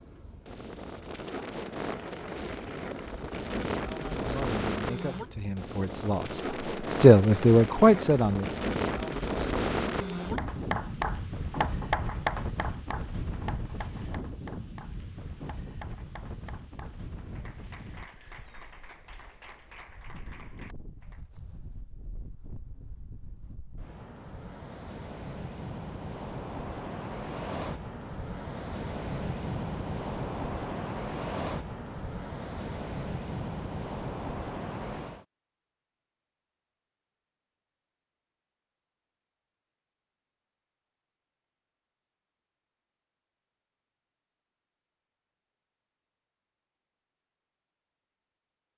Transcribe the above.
Make up to him for its loss. Still, if they were quite set on it,